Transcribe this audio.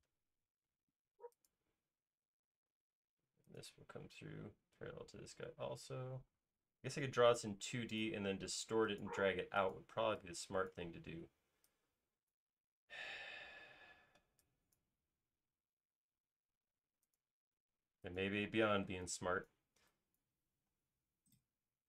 This will come through parallel to this guy also. I guess I could draw this in 2D and then distort it and drag it out would probably be the smart thing to do. And maybe beyond being smart.